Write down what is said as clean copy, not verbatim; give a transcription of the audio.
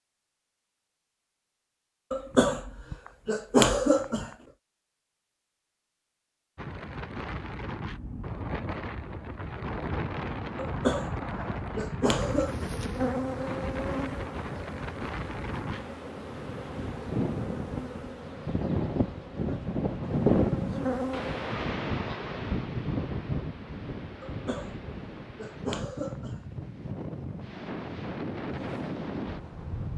(no speech)